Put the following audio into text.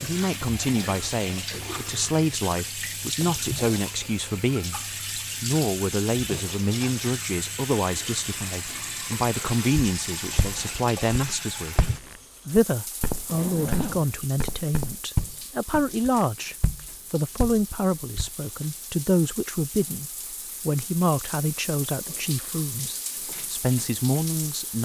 He might continue by saying that a slave's life was not its own excuse for being, nor were the labours of a million drudges otherwise justified than by the conveniences which they supplied their masters with. Thither our Lord had gone to an entertainment, apparently large, for the following parable is spoken to those which were bidden, when he marked how they chose out the chief rooms. Spence's Mornings,